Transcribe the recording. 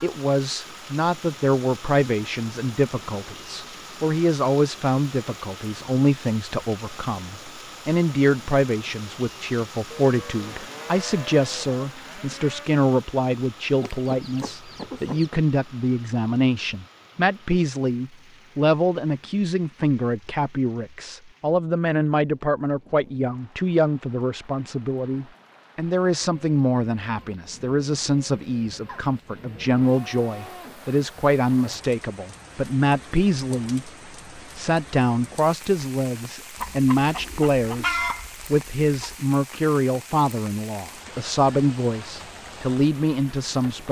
It was not that there were privations and difficulties, for he has always found difficulties only things to overcome, and endured privations with cheerful fortitude. "I suggest, sir," Mr. Skinner replied with chill politeness, "that you conduct the examination." Matt Peasley leveled an accusing finger at Cappy Ricks. "All of the men in my department are quite young, too young for the responsibility. And there is something more than happiness. There is a sense of ease, of comfort, of general joy that is quite unmistakable." But Matt Peasley sat down, crossed his legs, and matched glares with his mercurial father-in-law, a sobbing voice, "to lead me into some